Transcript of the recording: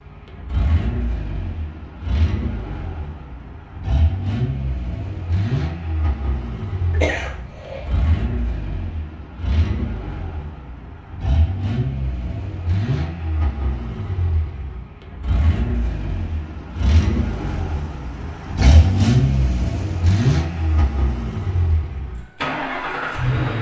(no speech)